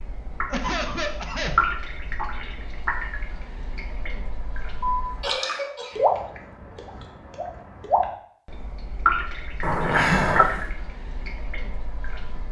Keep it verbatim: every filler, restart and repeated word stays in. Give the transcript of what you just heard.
(no speech)